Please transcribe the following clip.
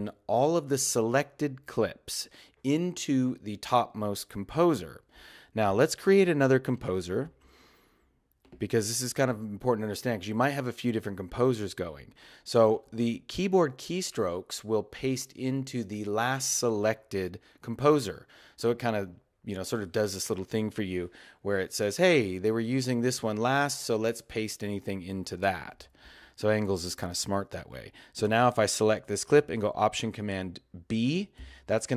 all of the selected clips into the topmost composer. Now let's create another composer, because this is kind of important to understand, because you might have a few different composers going. So the keyboard keystrokes will paste into the last selected composer. So it kind of, sort of does this little thing for you where it says, hey, they were using this one last, so let's paste anything into that. So Angles is kind of smart that way. So now if I select this clip and go Option Command B, that's going